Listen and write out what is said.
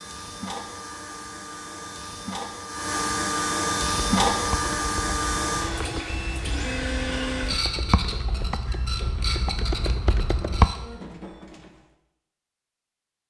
(no speech)